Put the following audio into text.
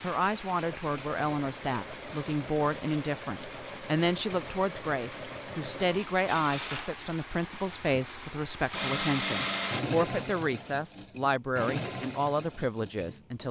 Her eyes wandered toward where Eleanor sat, looking bored and indifferent, and then she looked towards Grace, whose steady gray eyes were fixed on the principal's face with respectful attention. "Forfeit the recess, library, and all other privileges until